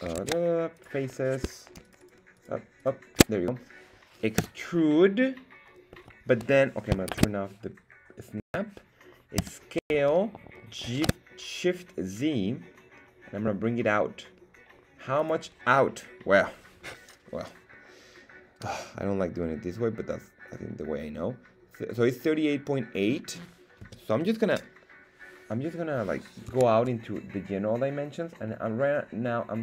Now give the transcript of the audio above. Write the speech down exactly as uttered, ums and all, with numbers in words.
uh, faces, up, up, there you go. Extrude, but then, okay, I'm gonna turn off the snap. It's scale, shift Z, and I'm gonna bring it out. How much out? Well, well, I don't like doing it this way, but that's, I think, the way I know. So it's thirty-eight point eight. So I'm just gonna, I'm just gonna like go out into the general dimensions, and I'm right now I'm